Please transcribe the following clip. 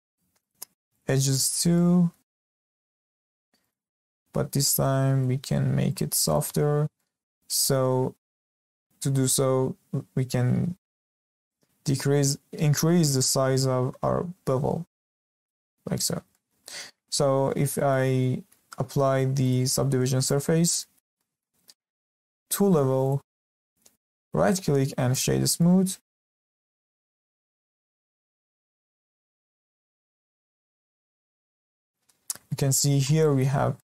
edges too, but this time we can make it softer. So to do so, we can increase the size of our bevel, like so. So if I apply the subdivision surface, tool level, right click and shade smooth. You can see here we have